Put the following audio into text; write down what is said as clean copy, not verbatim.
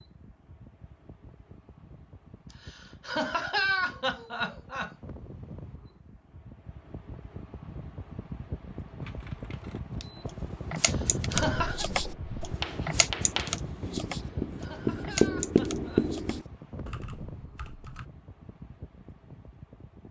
(no speech)